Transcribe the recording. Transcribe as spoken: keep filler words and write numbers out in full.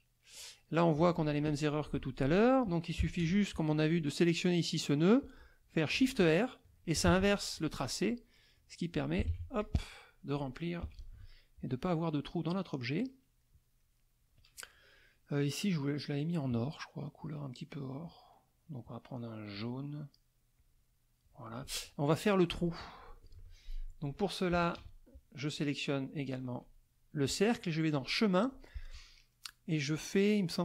Là on voit qu'on a les mêmes erreurs que tout à l'heure, donc il suffit juste, comme on a vu, de sélectionner ici ce nœud, faire Shift R, et ça inverse le tracé, ce qui permet hop, de remplir et de ne pas avoir de trou dans notre objet. Euh, ici je, je l'avais mis en or, je crois, couleur un petit peu or. Donc on va prendre un jaune. Voilà. On va faire le trou. Donc pour cela, je sélectionne également le cercle et je vais dans chemin et je fais, il me semble,